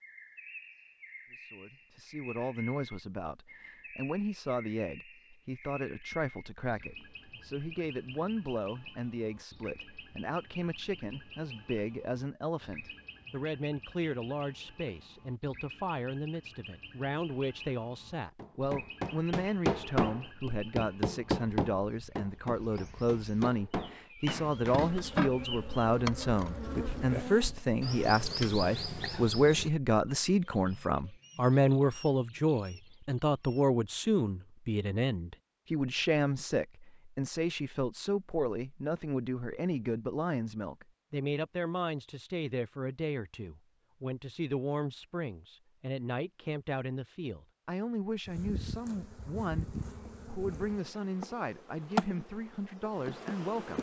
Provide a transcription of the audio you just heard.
His sword to see what all the noise was about, and when he saw the egg, he thought it a trifle to crack it. So he gave it one blow, and the egg split, and out came a chicken as big as an elephant. The red men cleared a large space and built a fire in the midst of it, round which they all sat. Well, when the man reached home, who had got the $600 and the cartload of clothes and money, he saw that all his fields were plowed and sown. And the first thing he asked his wife was where she had got the seed corn from. Our men were full of joy, and thought the war would soon be at an end. He would sham sick, and say she felt so poorly nothing would do her any good but lion's milk. They made up their minds to stay there for a day or two, went to see the warm springs, and at night camped out in the field. I only wish I knew someone who would bring the son inside. I'd give him $300 and welcome.